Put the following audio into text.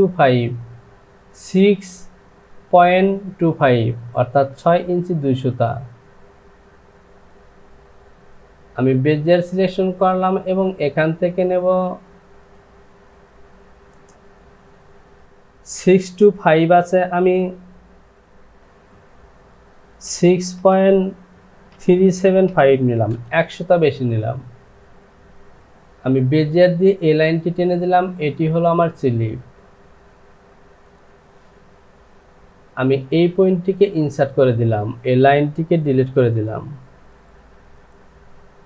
6.25 অর্থাৎ 6 ইঞ্চি 2 সুতা। আমি বেজিয়ার সিলেকশন করলাম এবং এখান থেকে নেব 6 to 5 আছে, আমি 6.375 নিলাম, 1 সুতা বেশি নিলাম। আমি বেজিয়ার দিয়ে এই লাইনটি টেনে দিলাম, এটি হলো আমার স্লিপ। আমি এই পয়েন্টটিকে ইনসার্ট করে দিলাম, এই লাইনটিকে ডিলিট করে দিলাম।